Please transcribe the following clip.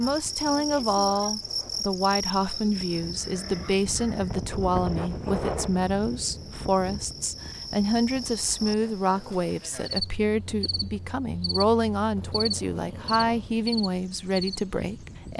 Most telling of all the wide Hoffman views is the basin of the Tuolumne with its meadows, forests, and hundreds of smooth rock waves that appeared to be coming, rolling on towards you like high heaving waves ready to break.